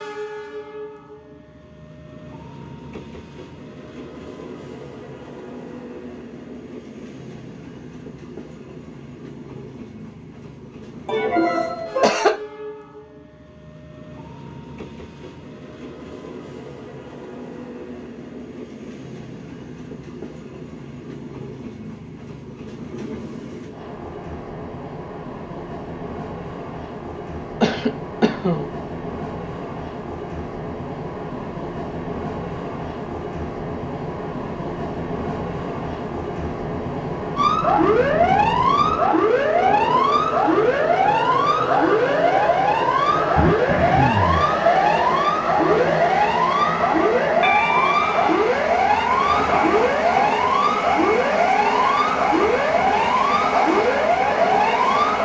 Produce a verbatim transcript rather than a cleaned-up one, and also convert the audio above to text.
(no speech)